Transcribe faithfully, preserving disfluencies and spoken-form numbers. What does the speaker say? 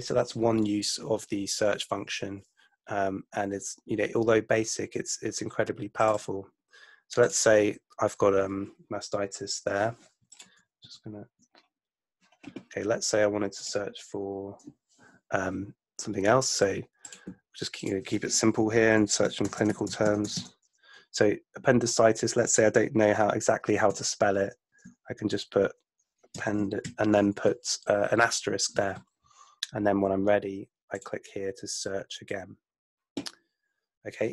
So that's one use of the search function. Um, and it's, you know, although basic, it's, it's incredibly powerful. So let's say I've got um, mastitis there. Just gonna, okay, let's say I wanted to search for um, something else. So just keep, you know, keep it simple here and search in clinical terms. So appendicitis, let's say I don't know how exactly how to spell it. I can just put append and then put uh, an asterisk there. And then when I'm ready, I click here to search again. Okay.